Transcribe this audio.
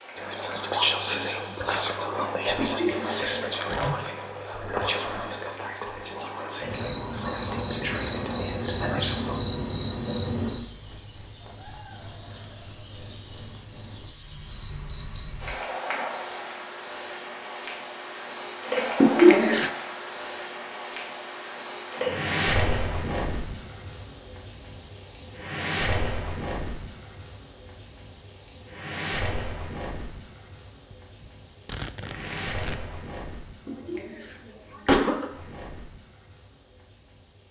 (no speech)